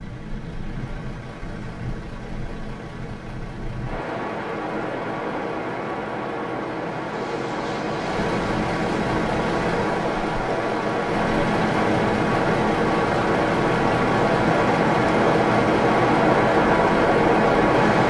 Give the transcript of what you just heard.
(no speech)